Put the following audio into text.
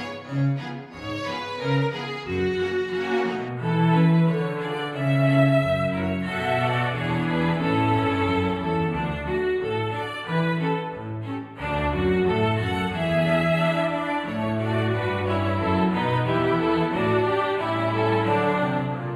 (no speech)